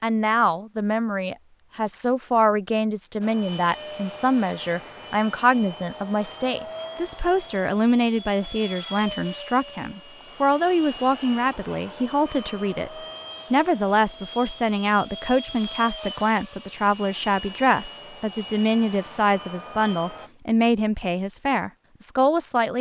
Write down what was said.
And now, the memory has so far regained its dominion that, in some measure, I am cognizant of my state. This poster, illuminated by the theater's lantern, struck him, for although he was walking rapidly, he halted to read it. Nevertheless, before setting out, the coachman cast a glance at the traveler's shabby dress, at the diminutive size of his bundle, and made him pay his fare. The skull was slightly